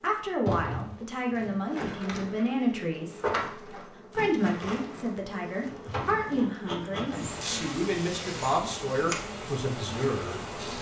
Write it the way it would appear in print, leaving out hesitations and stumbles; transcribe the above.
After a while, the tiger and the monkey came to the banana trees. "Friend Monkey," said the tiger, "aren't you hungry?" Sue and Mr. Bob Sawyer was observed